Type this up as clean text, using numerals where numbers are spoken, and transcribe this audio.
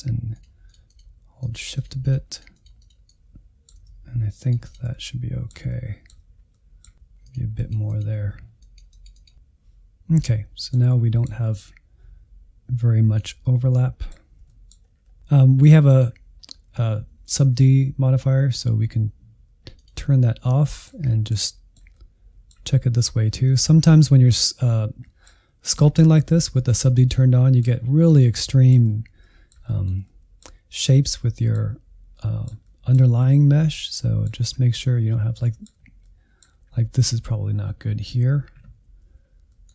then hold shift a bit, and I think that should be okay. Maybe a bit more there. Okay, so now we don't have very much overlap. We have a sub D modifier, so we can turn that off and just check it this way too. Sometimes when you're sculpting like this with the sub D turned on, you get really extreme shapes with your underlying mesh, so just make sure you don't have like this is probably not good here.